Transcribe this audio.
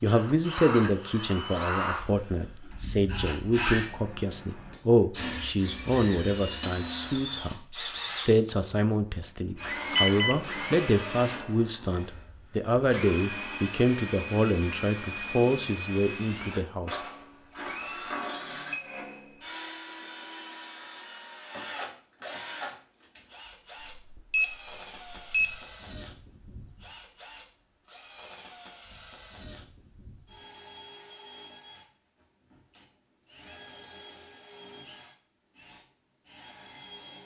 "You have visited in the kitchen for over a fortnight," said Jane, weeping copiously. "Oh, she's on whatever side suits her," said Sir Simon, testily. "However, let the first will stand. The other day he came to the Hall and tried to force his way into the house.